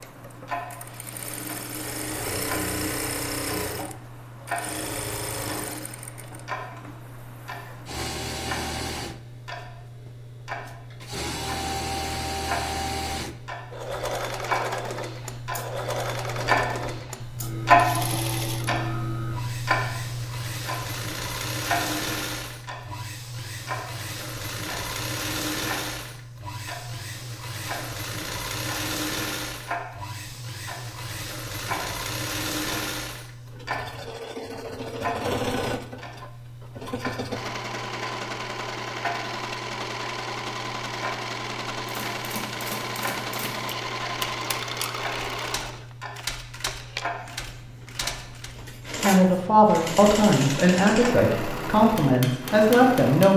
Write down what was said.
And the father, all times, an advocate, compliment, has left them no